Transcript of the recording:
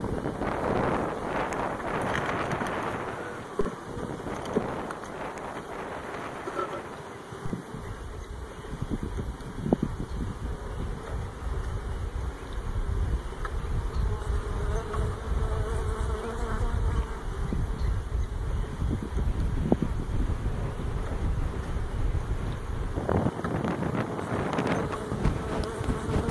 (no speech)